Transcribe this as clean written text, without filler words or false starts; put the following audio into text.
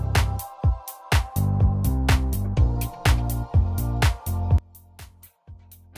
(no speech)